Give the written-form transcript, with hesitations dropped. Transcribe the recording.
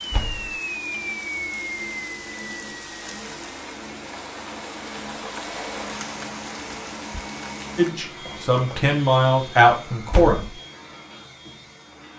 Some 10 miles out from Corinth.